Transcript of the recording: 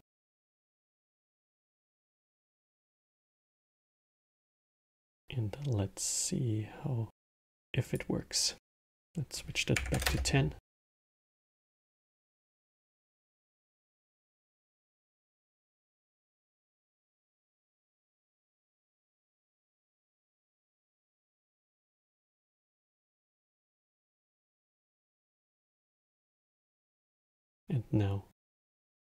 And let's see if it works. Let's switch that back to 10. And now